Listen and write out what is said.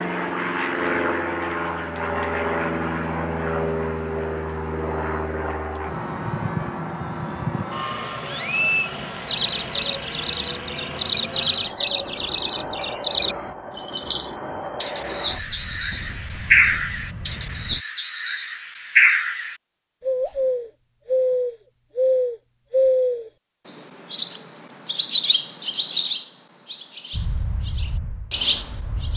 (no speech)